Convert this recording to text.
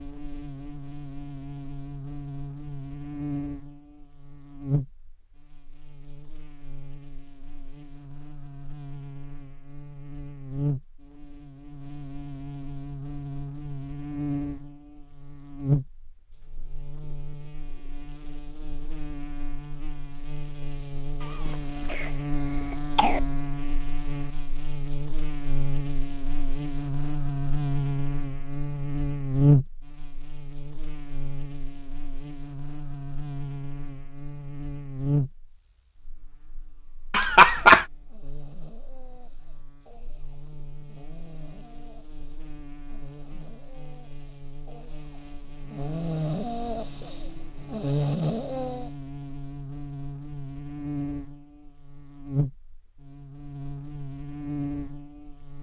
(no speech)